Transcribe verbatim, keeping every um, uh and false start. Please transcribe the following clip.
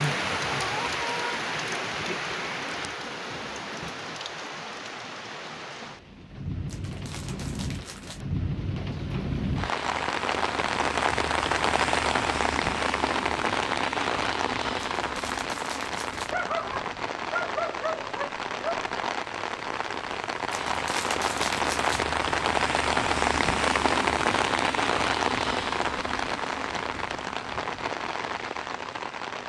(no speech)